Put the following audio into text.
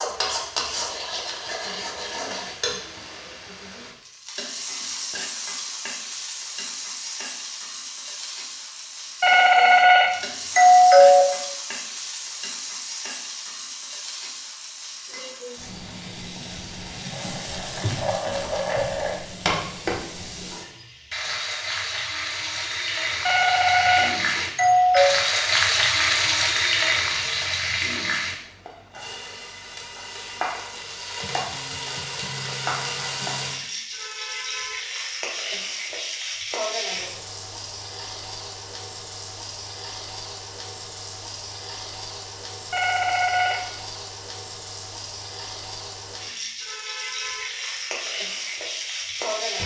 (no speech)